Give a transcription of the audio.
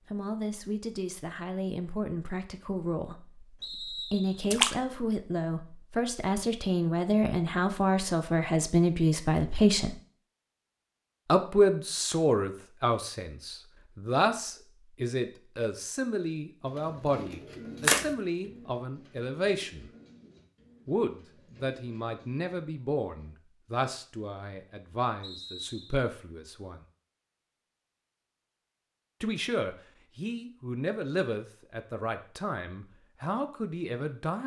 From all this, we deduce the highly important practical rule. In a case of Whitlow, first ascertain whether and how far sulfur has been abused by the patient. Upward soareth our sense. Thus is it a simile of our body, a simile of an elevation. Would that he might never be born, thus do I advise the superfluous one. To be sure, he who never liveth at the right time, how could he ever die